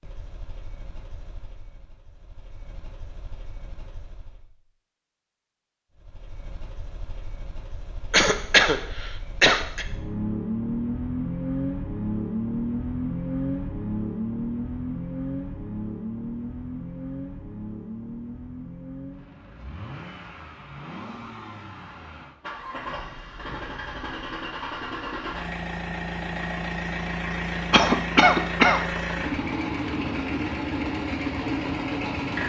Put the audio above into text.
(no speech)